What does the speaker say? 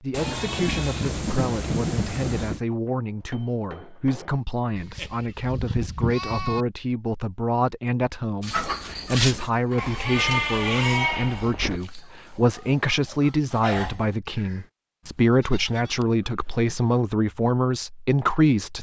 The execution of this prelate was intended as a warning to more, whose compliance, on account of his great authority both abroad and at home, and his high reputation for learning and virtue, was anxiously desired by the king. Spirit which naturally took place among the reformers increased